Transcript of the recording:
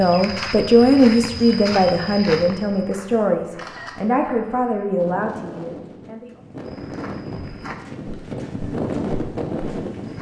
No, but Joanna used to read them by the 100 and tell me the stories. And I've heard Father read aloud to you.